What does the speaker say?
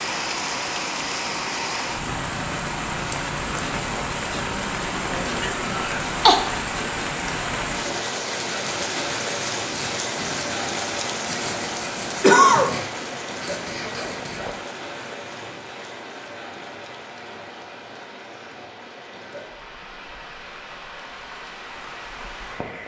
(no speech)